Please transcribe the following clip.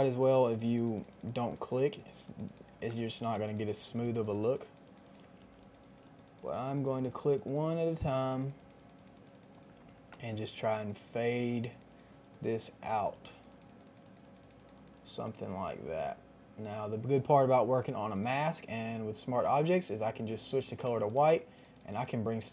as well, if you don't click, it's just not going to get as smooth of a look. But I'm going to click one at a time and just try and fade this out. Something like that. Now the good part about working on a mask and with smart objects is I can just switch the color to white and I can bring